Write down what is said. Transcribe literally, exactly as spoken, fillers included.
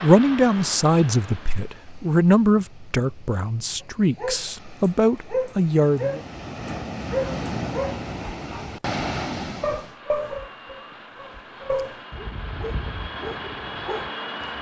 Running down the sides of the pit were a number of dark brown streaks, about a yard long.